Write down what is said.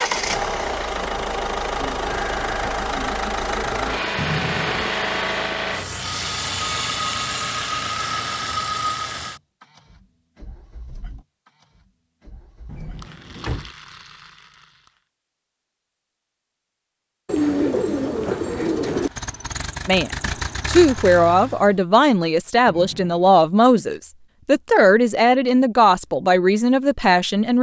Man. 2 whereof are divinely established in the law of Moses. The third is added in the gospel by reason of the passion and